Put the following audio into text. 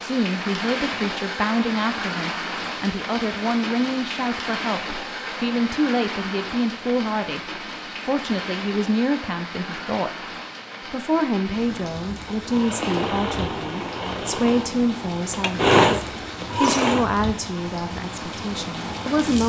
Soon he heard the creature bounding after him, and he uttered one ringing shout for help, feeling too late that he had been foolhardy. Fortunately he was nearer camp than he thought. Before him Pedro, lifting his feet alternately, swayed to and fro sideways, his usual attitude of expectation. It was a moment